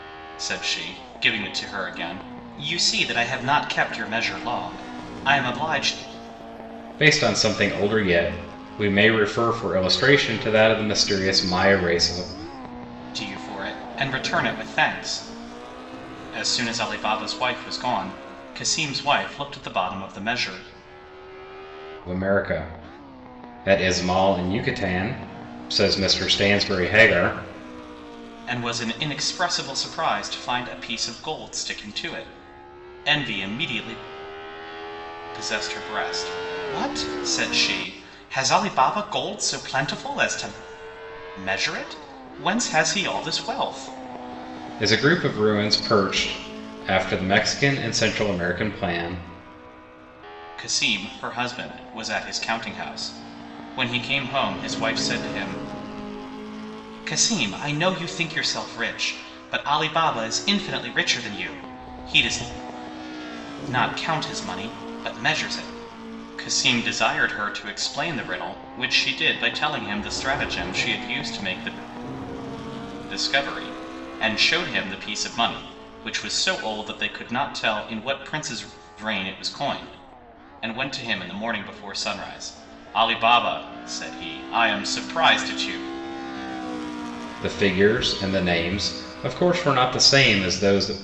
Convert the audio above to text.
said she, giving it to her again. "You see that I have not kept your measure long. I am obliged." Based on something older yet, we may refer for illustration to that of the mysterious Maya Raso. "To you for it, and return it with thanks." As soon as Ali Baba's wife was gone, Kasim's wife looked at the bottom of the measure. "Of America. At Izmal in Yucatan," says Mr. Stansbury Hagar, and was in inexpressible surprise to find a piece of gold sticking to it. Envy immediately possessed her breast. "What?" said she. "Has Ali Baba gold so plentiful as to measure it? Whence has he all this wealth?" Is a group of ruins perched after the Mexican and Central American plan. Kasim, her husband, was at his counting house. When he came home, his wife said to him, "Kasim, I know you think yourself rich, but Ali Baba is infinitely richer than you. He does not count his money, but measures it." Kasim desired her to explain the riddle, which she did by telling him the stratagem she had used to make the discovery, and showed him the piece of money, which was so old that they could not tell in what prince's reign it was coined, and went to him in the morning before sunrise. "Ali Baba," said he, "I am surprised at you." The figures and the names, of course, were not the same as those that